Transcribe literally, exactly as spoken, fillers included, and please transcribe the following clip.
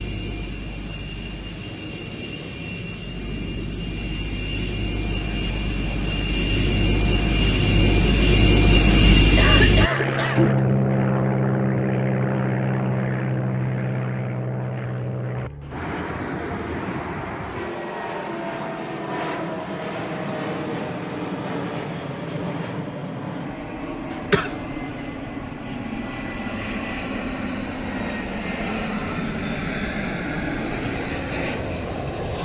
(no speech)